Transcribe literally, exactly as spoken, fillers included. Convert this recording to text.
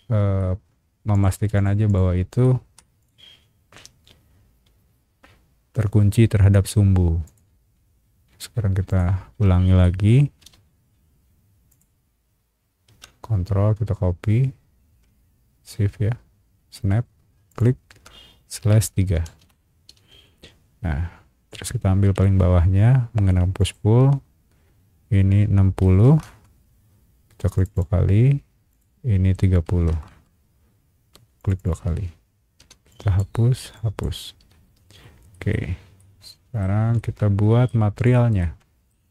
uh, memastikan aja bahwa itu terkunci terhadap sumbu. Sekarang kita ulangi lagi, kontrol, kita copy, shift ya, snap, klik, slash tiga. Nah, terus kita ambil paling bawahnya mengenai push pull, ini enam puluh, kita klik dua kali, ini tiga puluh, klik dua kali, kita hapus, hapus. Oke, sekarang kita buat materialnya.